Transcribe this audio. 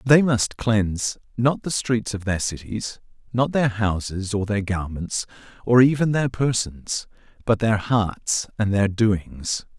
They must cleanse not the streets of their cities, not their houses or their garments, or even their persons, but their hearts and their doings.